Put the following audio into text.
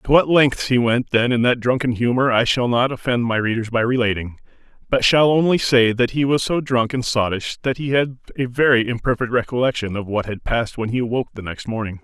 To what lengths he went then in that drunken humor I shall not offend my readers by relating, but shall only say that he was so drunk and sottish that he had a very imperfect recollection of what had passed when he awoke the next morning.